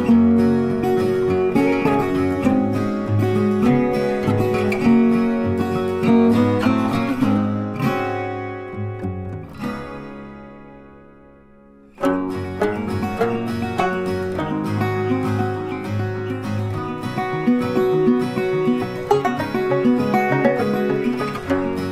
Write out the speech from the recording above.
(no speech)